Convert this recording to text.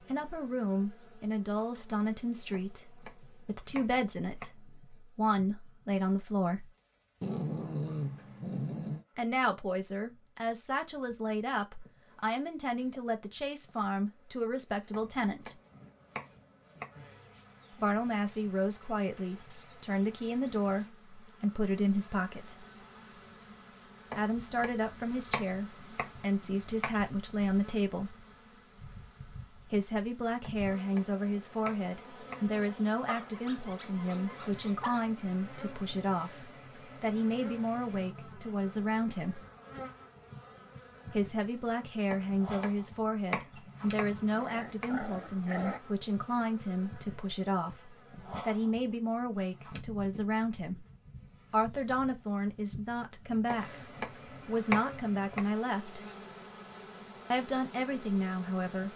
An upper room in a dull Stoniton street, with 2 beds in it, one laid on the floor. And now, Poyser, as Satchel is laid up, I am intending to let the Chase Farm to a respectable tenant. Bartle Massey rose quietly, turned the key in the door, and put it in his pocket. Adam started up from his chair and seized his hat, which lay on the table. His heavy black hair hangs over his forehead, and there is no active impulse in him which inclines him to push it off, that he may be more awake to what is around him. His heavy black hair hangs over his forehead, and there is no active impulse in him which inclines him to push it off, that he may be more awake to what is around him. Arthur Donnithorne is not come back, was not come back when I left. I have done everything now, however,